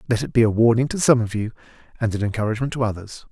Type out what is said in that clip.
Let it be a warning to some of you and an encouragement to others.